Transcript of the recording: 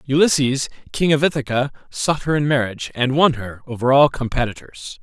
Ulysses, king of Ithaca, sought her in marriage and won her over all competitors.